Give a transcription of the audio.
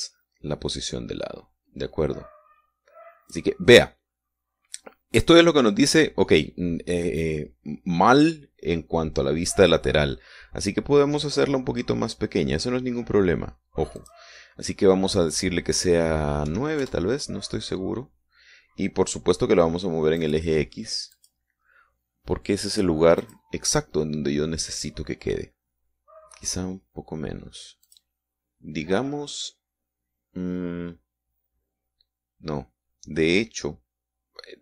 la posición de lado. ¿De acuerdo? Así que, vea. Esto es lo que nos dice, ok, mal en cuanto a la vista lateral. Así que podemos hacerla un poquito más pequeña. Eso no es ningún problema. Ojo. Así que vamos a decirle que sea 9 tal vez. No estoy seguro. Y por supuesto que la vamos a mover en el eje X. Porque ese es el lugar exacto en donde yo necesito que quede. Quizá un poco menos. Digamos... no. De hecho...